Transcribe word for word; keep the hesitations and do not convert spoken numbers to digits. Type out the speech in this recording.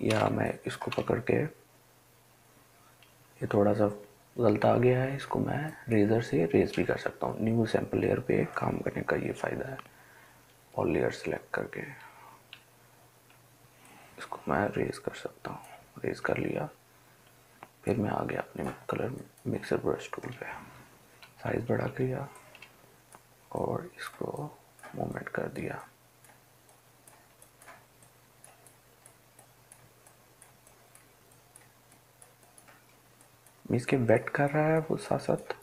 या मैं इसको पकड़ के, ये थोड़ा सा गलत आ गया है, इसको मैं रेजर से रेज भी कर सकता हूँ। न्यू सैंपल लेयर पे काम करने का ये फ़ायदा है। और लेयर सेलेक्ट करके इसको मैं रेज कर सकता हूँ, रेज कर लिया। फिर मैं आ गया अपने कलर मिक्सर ब्रश टूल पे, साइज बढ़ा लिया और इसको मूवमेंट कर दिया। इसके वेट कर रहा है वो साथ साथ